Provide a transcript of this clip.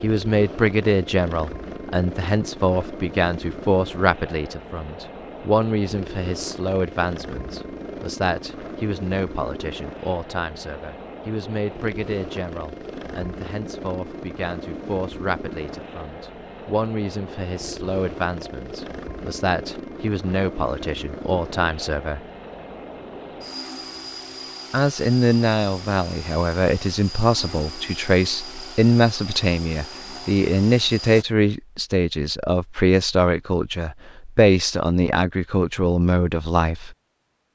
He was made Brigadier General, and henceforth began to force rapidly to the front. One reason for his slow advancement was that he was no politician or time server. He was made Brigadier General, and henceforth began to force rapidly to the front. One reason for his slow advancement was that he was no politician or time server. As in the Nile Valley, however, it is impossible to trace in Mesopotamia the initiatory stages of prehistoric culture based on the agricultural mode of life.